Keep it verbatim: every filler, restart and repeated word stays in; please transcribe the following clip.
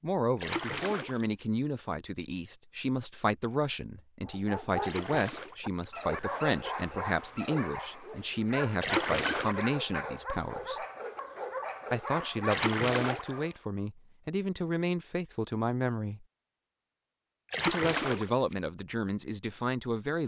Moreover, before Germany can unify to the east, she must fight the Russian, and to unify to the west, she must fight the French, and perhaps the English, and she may have to fight a combination of these powers. I thought she loved me well enough to wait for me, and even to remain faithful to my memory. Intellectual development of the Germans is defined to a very